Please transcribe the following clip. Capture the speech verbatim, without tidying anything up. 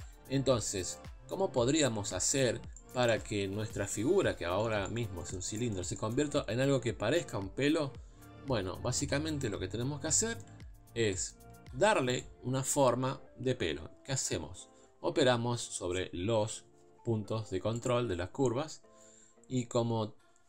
Entonces, ¿cómo podríamos hacer para que nuestra figura, que ahora mismo es un cilindro, se convierta en algo que parezca un pelo? Bueno, básicamente lo que tenemos que hacer es darle una forma de pelo. ¿Qué hacemos? Operamos sobre los puntos de control de las curvas y como